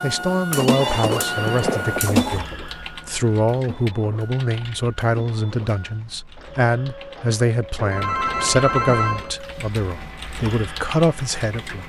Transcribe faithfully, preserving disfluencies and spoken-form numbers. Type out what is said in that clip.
They stormed the royal palace and arrested the king and queen, threw all who bore noble names or titles into dungeons, and, as they had planned, set up a government of their own. They would have cut off his head at once.